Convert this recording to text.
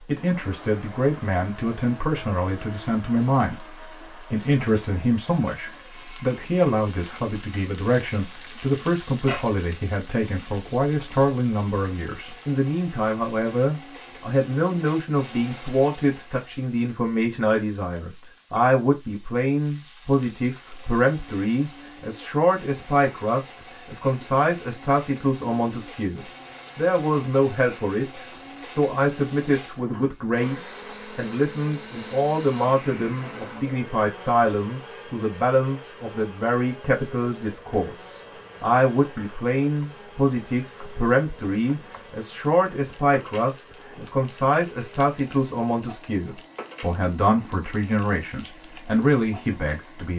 It interested the great man to attend personally to the San Tome mine. It interested him so much that he allowed this hobby to give a direction to the first complete holiday he had taken for quite a startling number of years. In the meantime, however, I had no notion of being thwarted touching the information I desired. I would be plain, positive, peremptory, as short as pie crust, as concise as Tacitus or Montesquieu. There was no help for it, so I submitted with a good grace and listened in all the martyrdom of dignified silence to the balance of that very capital discourse. I would be plain, positive, peremptory, as short as pie crust, as concise as Tacitus or Montesquieu. Had done for 3 generations, and really he begged to be